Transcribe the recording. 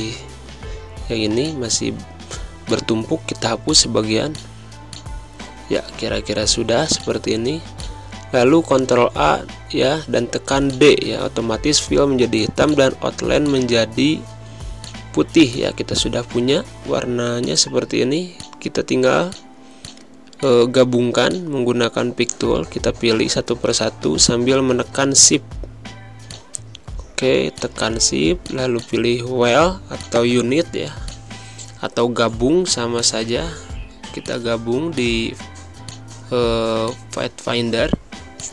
yang ini masih bertumpuk, kita hapus sebagian. Ya, kira-kira sudah seperti ini. Lalu Ctrl A ya dan tekan D ya, otomatis fill menjadi hitam dan outline menjadi putih ya. Kita sudah punya warnanya seperti ini. Kita tinggal gabungkan menggunakan pick tool. Kita pilih satu persatu sambil menekan shift. Oke, tekan shift lalu pilih well atau unit ya, atau gabung, sama saja. Kita gabung di Pathfinder.